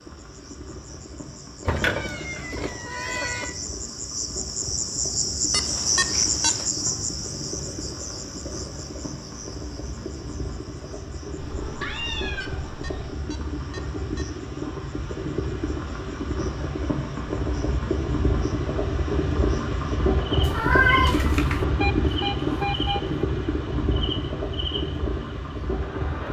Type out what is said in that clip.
(no speech)